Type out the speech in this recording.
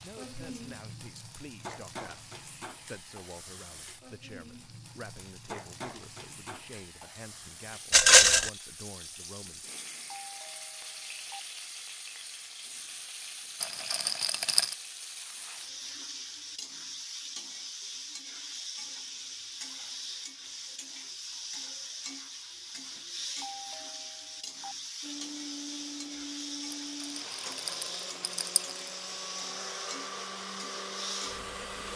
No personalities, please, Doctor, said Sir Walter Raleigh, the chairman, rapping the table vigorously with the shade of a handsome gavel that once adorned the Romans.